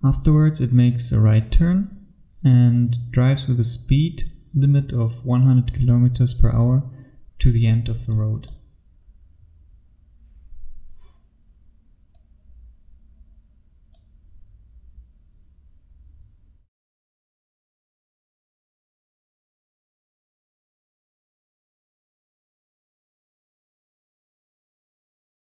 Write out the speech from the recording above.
Afterwards it makes a right turn and drives with a speed limit of 100 kilometers per hour to the end of the road.